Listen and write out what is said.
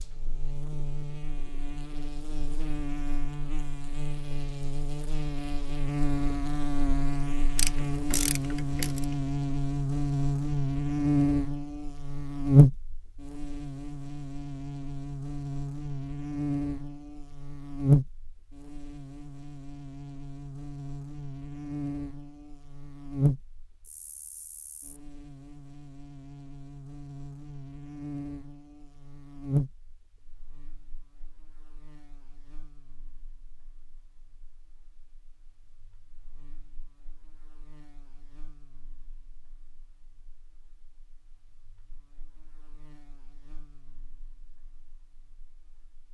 (no speech)